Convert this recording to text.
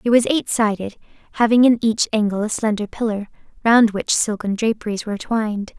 It was 8-sided, having in each angle a slender pillar, round which silken draperies were twined.